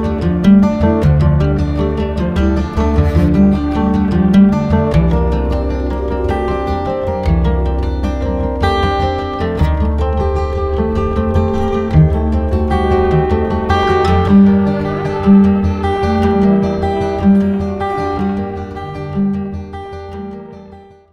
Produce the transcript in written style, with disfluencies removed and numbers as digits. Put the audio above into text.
(no speech)